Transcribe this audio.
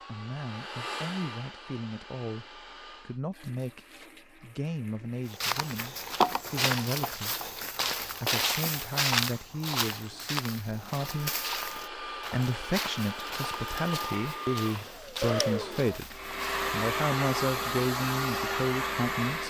A man of any right feeling at all could not make game of an aged woman, his own relative, at the same time that he was receiving her hearty and affectionate hospitality. Really brightened faded, and I found myself gazing at the cold countenance